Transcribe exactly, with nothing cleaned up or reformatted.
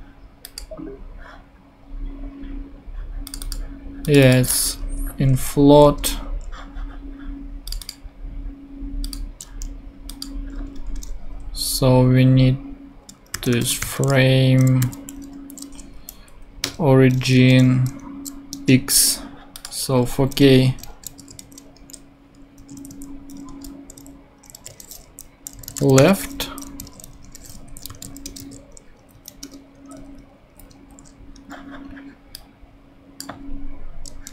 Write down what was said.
Yes, in float. So we need this frame origin X. So four K. Left.